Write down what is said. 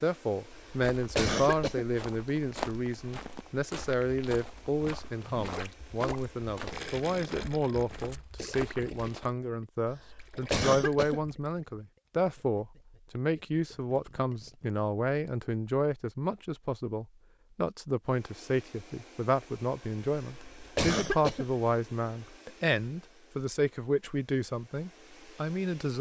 Therefore, men, in so far as they live in obedience to reason, necessarily live always in harmony one with another. For why is it more lawful to satiate one's hunger and thirst than to drive away one's melancholy? Therefore, to make use of what comes in our way, and to enjoy it as much as possible, not to the point of satiety, for that would not be enjoyment, is a part of a wise man. End, for the sake of which we do something, I mean a desire.